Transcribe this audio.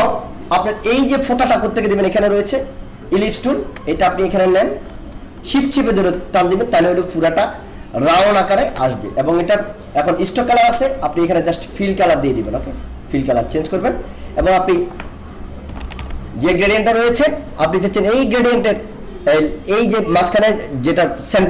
আপনার এই যে ফোঁটাটা কোত্থেকে দিবেন, এখানে রয়েছে ইলিপস টুল, এটা আপনি এখানে নেন, শিফট চেপে ধরে টান দিবেন, তাহলে হলো পুরাটা রাউন্ড আকারে আসবে। এবং এটা এখন স্টক কালার আছে, আপনি এখানে জাস্ট ফিল কালার দিয়ে দিবেন। ওকে, ফিল কালার চেঞ্জ করবেন এবং আপনি যে গ্রেডিয়েন্টটা রয়েছে আপনি চাচ্ছেন এই গ্রেডিয়েন্টের এই যে মাঝখানে যেটা সেন্টার